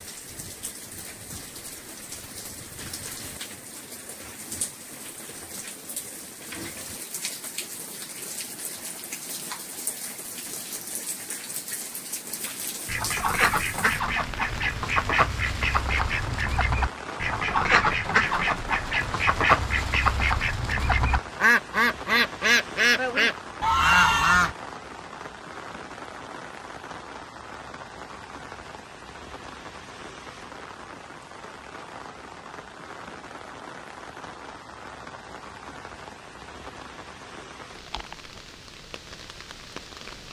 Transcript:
(no speech)